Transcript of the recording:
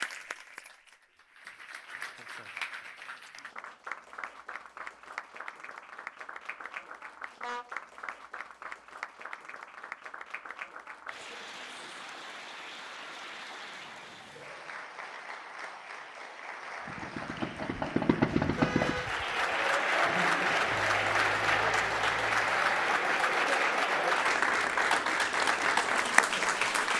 (no speech)